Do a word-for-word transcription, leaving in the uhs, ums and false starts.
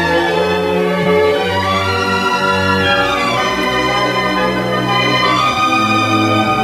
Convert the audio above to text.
(no speech)